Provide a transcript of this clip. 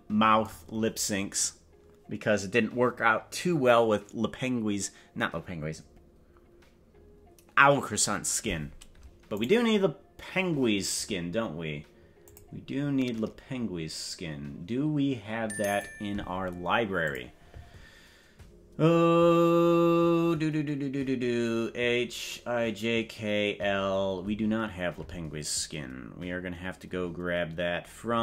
mouth lip syncs because it didn't work out too well with Owl Croissant's skin. But we do need Lepengui's skin, don't we? We do need Lepengui's skin. Do we have that in our library? Oh, H-I-J-K-L. We do not have Lepengui's skin. We are going to have to go grab that from